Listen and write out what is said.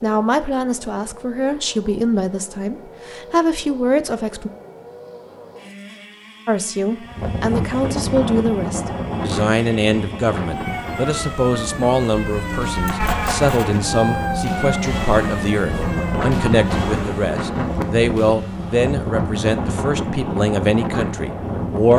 Now my plan is to ask for her, she'll be in by this time, have a few words of you, and the Countess will do the rest. Design an end of government. Let us suppose a small number of persons settled in some sequestered part of the earth, unconnected with the rest. They will then represent the first peopling of any country, or